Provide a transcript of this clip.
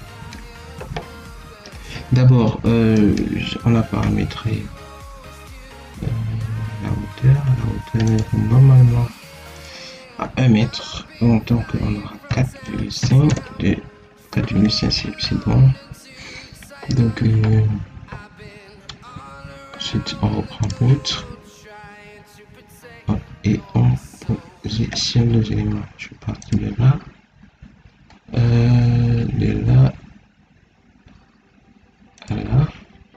D'abord, on a paramétré la hauteur normalement à 1 mètre, donc on aura 4,5 c'est bon. Donc ensuite on reprend l'autre et on positionne les éléments. Je vais partir de là, à là.